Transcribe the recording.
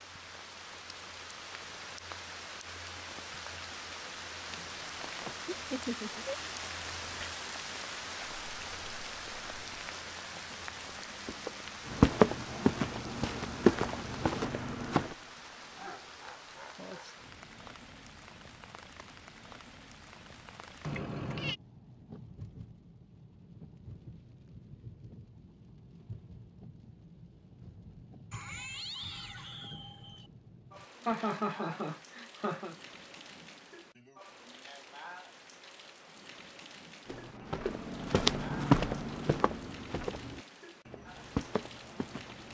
Yes.